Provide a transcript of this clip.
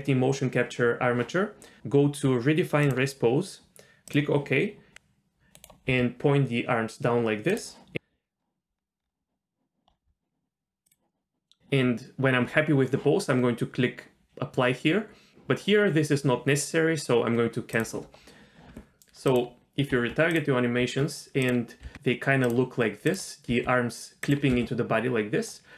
the motion capture armature, go to redefine wrist pose, click OK, and point the arms down like this. And when I'm happy with the pose, I'm going to click apply here. But here, this is not necessary, so I'm going to cancel. So if you retarget your animations and they kind of look like this, the arms clipping into the body like this,